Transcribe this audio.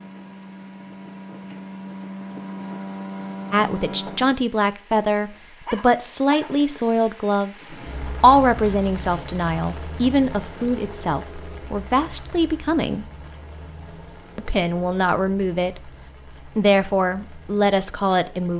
Hat with its jaunty black feather, the but slightly soiled gloves, all representing self-denial, even of food itself, were vastly becoming. The pin will not remove it. Therefore, let us call it immovable.